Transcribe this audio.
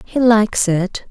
He likes it.